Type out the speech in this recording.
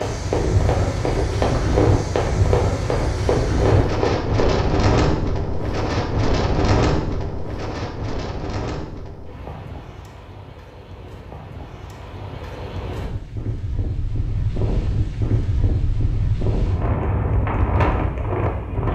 (no speech)